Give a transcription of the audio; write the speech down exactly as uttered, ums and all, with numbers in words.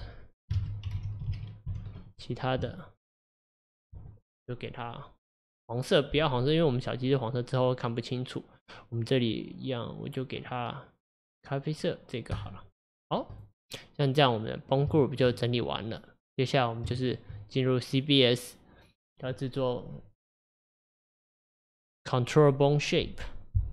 其他的就给它黄色，不要黄色，因为我们小鸡是黄色，之后看不清楚。我们这里一样，我就给它咖啡色，这个好了。好，像这样我们的 Bone Group 就整理完了。接下来我们就是进入 C B S， 要制作 Control Bone Shape。